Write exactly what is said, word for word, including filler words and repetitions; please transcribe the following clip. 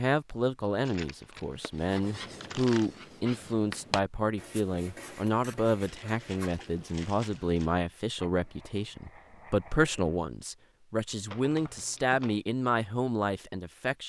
have political enemies, of course, men who, influenced by party feeling, are not above attacking methods and possibly my official reputation, but personal ones, wretches willing to stab me in my home life and affection.